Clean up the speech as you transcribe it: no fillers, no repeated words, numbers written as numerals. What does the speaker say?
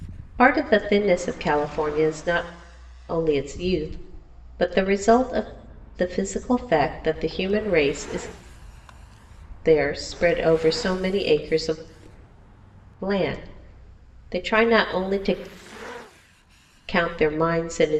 Part of the thinness of California is not only its youth, but the result of the physical fact that the human race is there spread over so many acres of land. They try not only to count their minds and